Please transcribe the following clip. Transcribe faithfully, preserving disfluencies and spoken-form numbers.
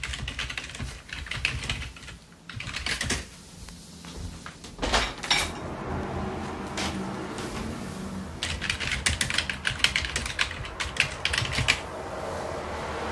(no speech)